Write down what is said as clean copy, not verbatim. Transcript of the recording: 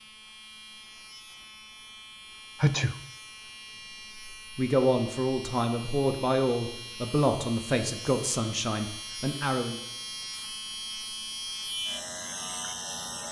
Achoo. We go on for all time, abhorred by all, a blot on the face of God's sunshine, an arrow.